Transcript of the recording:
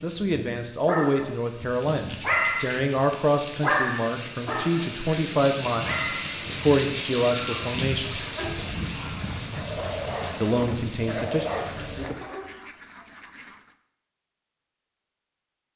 Thus we advanced all the way to North Carolina, carrying our cross-country march from 2 to 25 miles, according to geological formation. The loam contains sufficient